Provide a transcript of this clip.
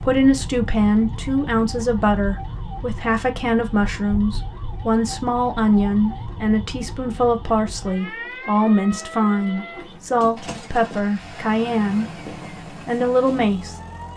Put in a stew pan 2 ounces of butter with half a can of mushrooms, 1 small onion, and a teaspoonful of parsley, all minced fine, salt, pepper, cayenne, and a little mace.